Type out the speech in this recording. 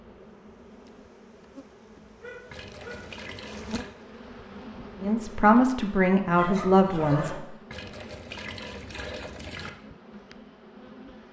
Prince promised to bring out his loved ones.